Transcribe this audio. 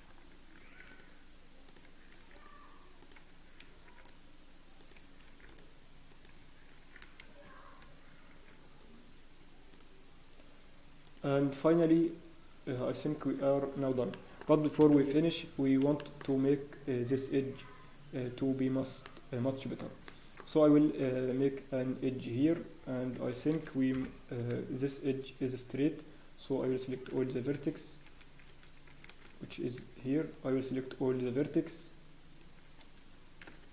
And finally, I think we are now done. But before we finish, we want to make this edge to be much better. So I will make an edge here, and I think this edge is straight. So I will select all the vertex, which is here. I will select all the vertex,